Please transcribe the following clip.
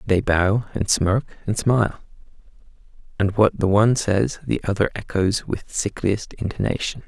They bow and smirk and smile, and what the one says the other echoes with sickliest intonation.